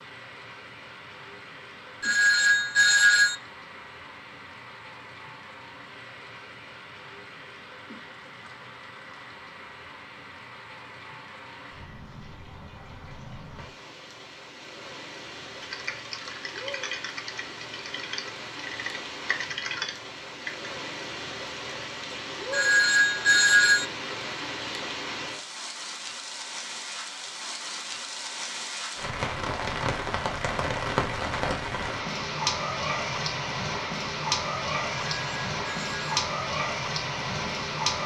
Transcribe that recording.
(no speech)